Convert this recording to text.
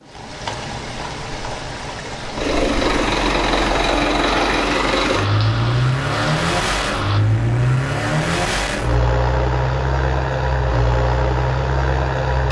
(no speech)